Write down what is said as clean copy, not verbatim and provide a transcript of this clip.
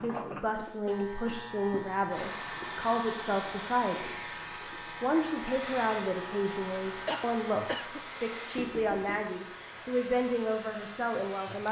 This bustling, pushing rabble calls itself society. One should take her out of it occasionally. One look, fixed chiefly on Maggie, who is bending over her sewing while her